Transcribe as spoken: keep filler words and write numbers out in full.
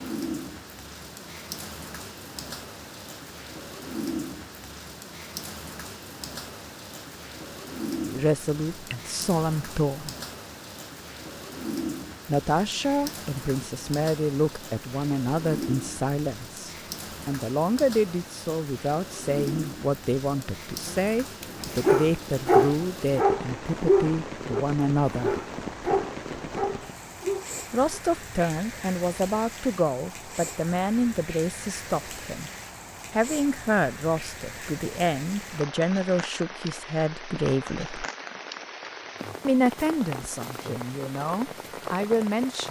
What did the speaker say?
Resolute and solemn tone. Natasha and Princess Mary looked at one another in silence, and the longer they did so without saying what they wanted to say, the greater grew their antipathy to one another. Rostov turned and was about to go, but the man in the braces stopped him. Having heard Rostov to the end, the general shook his head gravely. "I'm in attendance on him, you know. I will mention